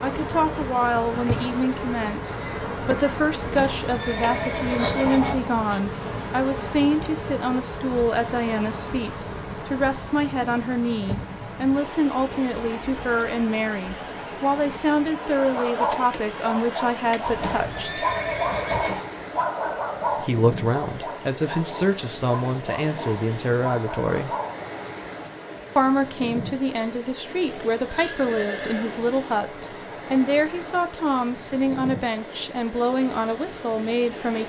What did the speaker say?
I could talk a while when the evening commenced, but the first gush of vivacity and fluency gone, I was fain to sit on a stool at Diana's feet, to rest my head on her knee, and listen alternately to her and Mary, while they sounded thoroughly the topic on which I had but touched. He looked round, as if in search of some one to answer the interrogatory. Farmer came to the end of the street where the piper lived in his little hut, and there he saw Tom sitting on a bench and blowing on a whistle made from a